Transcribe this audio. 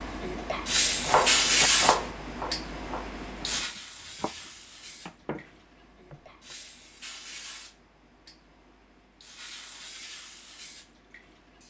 (no speech)